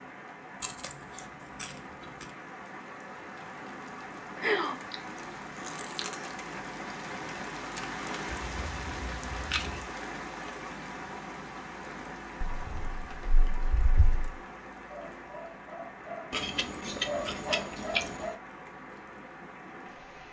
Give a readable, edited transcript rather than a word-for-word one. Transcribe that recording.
(no speech)